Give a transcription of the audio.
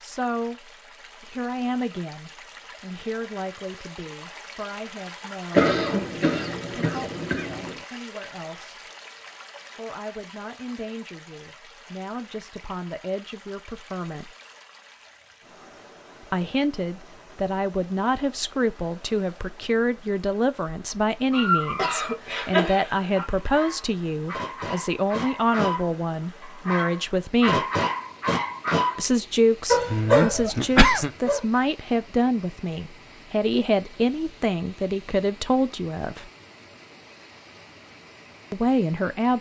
So here I am again, and here likely to be, for I have now to help myself anywhere else, for I would not endanger you, now just upon the edge of your preferment. I hinted that I would not have scrupled to have procured your deliverance by any means, and that I had proposed to you, as the only honorable one, marriage with me. Mrs. Jukes, this might have done with me, had he had anything that he could have told you of. Away in her